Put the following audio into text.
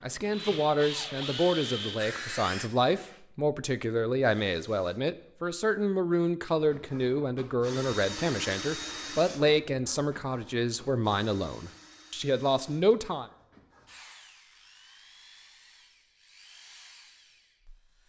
I scanned the waters and the borders of the lake for signs of life. More particularly, I may as well admit, for a certain maroon-colored canoe and a girl in a red tam-o'-shanter, but lake and summer cottages were mine alone. She had lost no time.